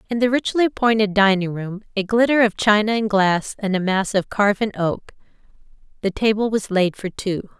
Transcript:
In the richly appointed dining room, a glitter of china and glass and a mass of carven oak, the table was laid for 2.